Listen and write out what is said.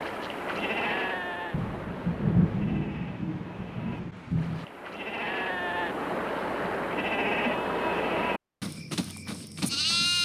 (no speech)